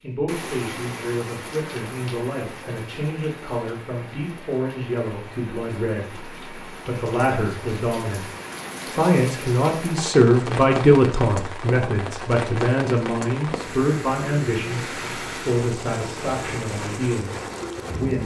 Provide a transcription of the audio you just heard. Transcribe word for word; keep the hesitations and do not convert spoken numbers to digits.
In both cases, there was a flicker in the light and a change of color from deep orange-yellow to blood-red, but the latter was dominant. Science cannot be served by dilettante methods, but demands a mind spurred by ambition or the satisfaction of ideals.